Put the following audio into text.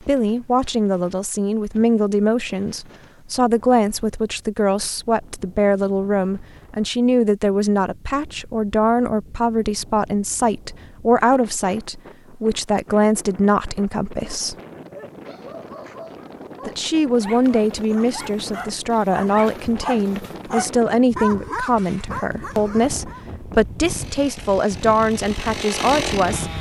Billy, watching the little scene with mingled emotions, saw the glance with which the girl swept the bare little room, and she knew that there was not a patch or darn or poverty spot in sight or out of sight which that glance did not encompass. That she was one day to be mistress of the Strata and all it contained was still anything but common to her. Coldness, but distasteful as darns and patches are to us,